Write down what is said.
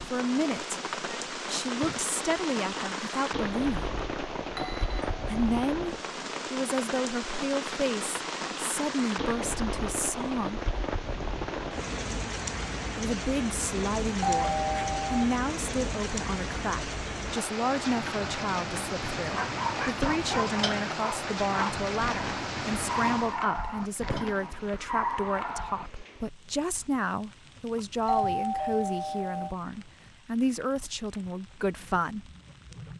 For a minute, she looked steadily at them without believing. And then, it was as though her pale face suddenly burst into a song. It was a big sliding door, and now stood open on a crack, just large enough for a child to slip through. The three children ran across the barn to a ladder, and scrambled up and disappeared through a trap door at the top. But just now, it was jolly and cozy here in the barn, and these Earth children were good fun.